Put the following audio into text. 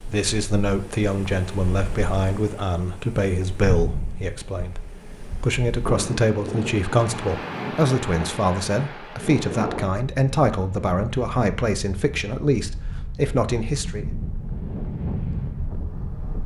"This is the note the young gentleman left behind with Anne to pay his bill," he explained, pushing it across the table to the chief constable. As the twins' father said, a feat of that kind entitled the Baron to a high place in fiction at least, if not in history.